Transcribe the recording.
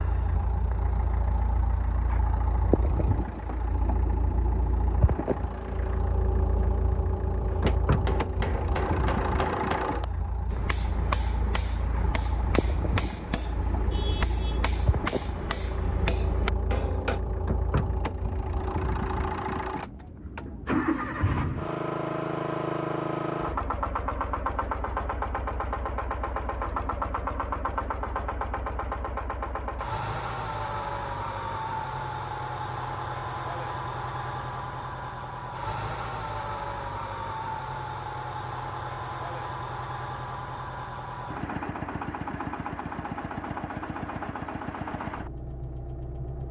(no speech)